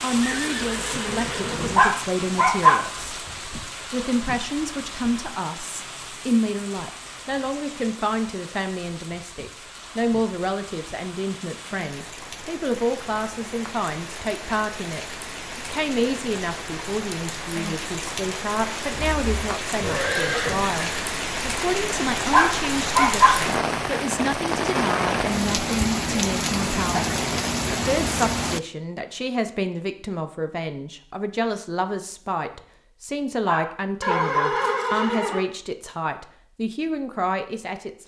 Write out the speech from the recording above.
Our memory deals selectively with its later materials, with impressions which come to us in later life. No longer confined to the family and domestic, no more the relatives and intimate friends, people of all classes and kinds take part in it. It came easy enough before the interview with his sweetheart, but now it is not so much worthwhile. According to my unchanged conviction, there is nothing to deny and nothing to make him powerful. The third supposition, that she has been the victim of revenge, of a jealous lover's spite, seems alike untenable. Harm has reached its height. The hue and cry is at its